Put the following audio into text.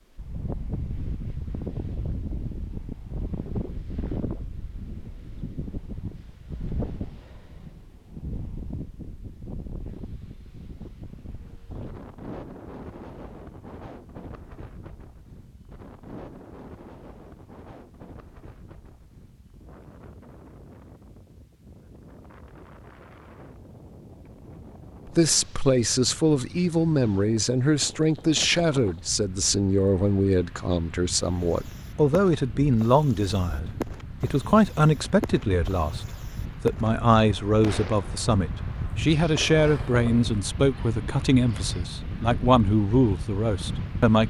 "This place is full of evil memories, and her strength is shattered," said the Signora when we had calmed her somewhat. Although it had been long desired, it was quite unexpectedly at last that my eyes rose above the summit. She had a share of brains and spoke with a cutting emphasis, like one who ruled the roast. My